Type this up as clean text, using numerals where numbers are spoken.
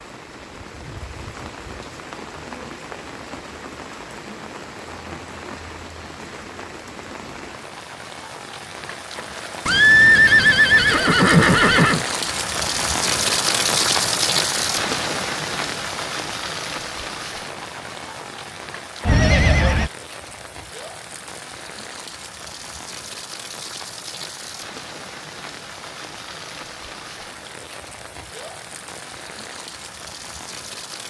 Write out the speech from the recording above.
(no speech)